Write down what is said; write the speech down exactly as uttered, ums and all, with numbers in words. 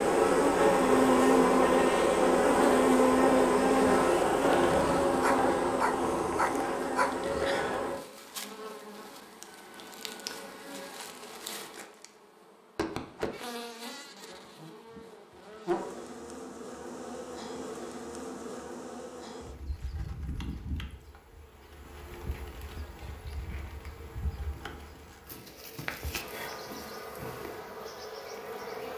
(no speech)